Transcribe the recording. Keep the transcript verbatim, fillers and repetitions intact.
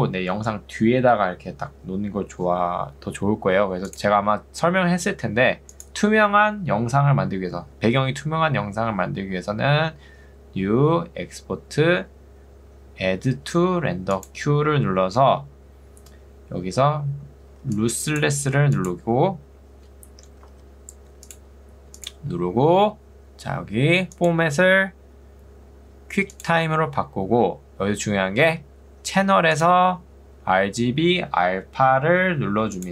내 영상 뒤에다가 이렇게 딱 놓는 걸 좋아 더 좋을 거예요. 그래서 제가 아마 설명했을 텐데 투명한 영상을 만들기 위해서 배경이 투명한 영상을 만들기 위해서는 New Export Add to Render Queue를 눌러서 여기서 Lossless를 누르고 누르고 자 여기 포맷을 퀵타임으로 바꾸고 여기서 중요한 게 채널에서 알지비 알파를 눌러줍니다.